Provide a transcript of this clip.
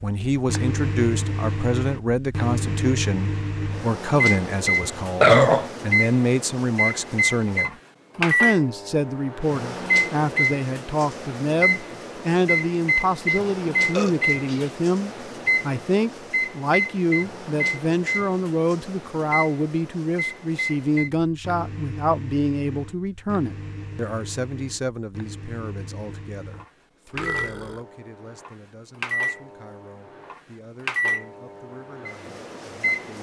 When he was introduced, our president read the Constitution, or Covenant as it was called, and then made some remarks concerning it. "My friends," said the reporter, after they had talked of Neb and of the impossibility of communicating with him, "I think, like you, that to venture on the road to the corral would be to risk receiving a gunshot without being able to return it. There are 77 of these pyramids altogether. 3 of them are located less than a dozen miles from Cairo, the others going up the river Nile.